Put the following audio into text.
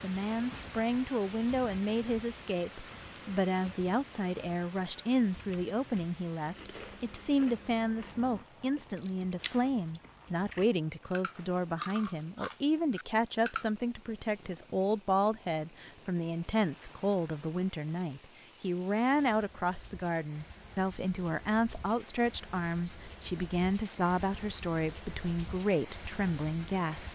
The man sprang to a window and made his escape, but as the outside air rushed in through the opening he left, it seemed to fan the smoke instantly into flame. Not waiting to close the door behind him, or even to catch up something to protect his old bald head from the intense cold of the winter night, he ran out across the garden. Herself into her aunt's outstretched arms, she began to sob out her story between great trembling gasps.